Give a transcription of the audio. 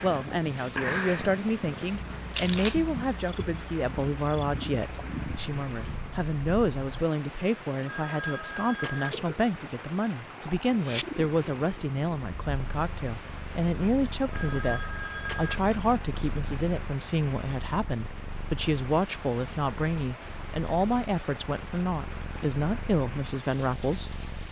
Well, anyhow, dear, you have started me thinking, and maybe we'll have Jakubinski at Bolivar Lodge yet, she murmured. Heaven knows I was willing to pay for it if I had to abscond with the National Bank to get the money. To begin with, there was a rusty nail in my clam cocktail, and it nearly choked me to death. I tried hard to keep Mrs. Innet from seeing what had happened, but she is watchful if not brainy, and all my efforts went for naught. Is not ill, Mrs. Van Raffles.